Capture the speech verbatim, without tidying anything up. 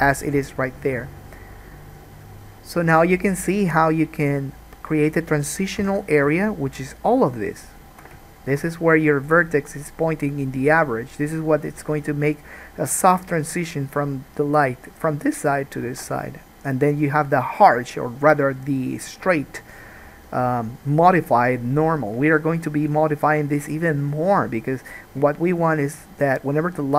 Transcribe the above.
as it is right there. So now you can see how you can create a transitional area, which is all of this. This is where your vertex is pointing in the average. This is what it's going to make a soft transition from the light from this side to this side. And then you have the harsh, or rather the straight, um, modified normal. We are going to be modifying this even more, because what we want is that whenever the light